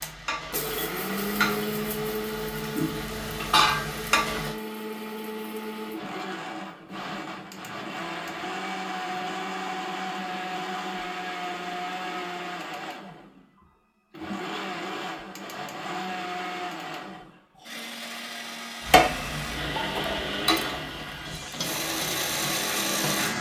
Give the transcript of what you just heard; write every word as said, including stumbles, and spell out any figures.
(no speech)